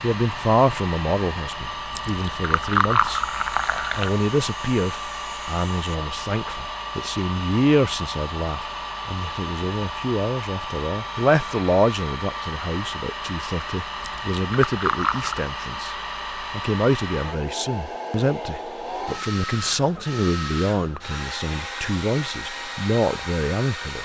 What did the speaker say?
He had been far from a model husband, even for the 3 months, and when he disappeared, Anne was almost thankful. It seemed years since I'd laughed, and yet it was only a few hours after that. I left the lodge and went up to the house about 2:30. Was admitted at the east entrance. I came out again very soon. It was empty, but from the consulting room beyond came the sound of 2 voices, not very amicable.